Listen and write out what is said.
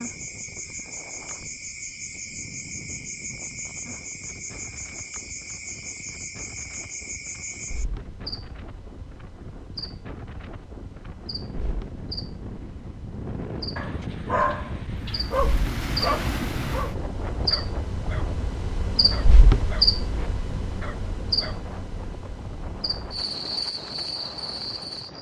(no speech)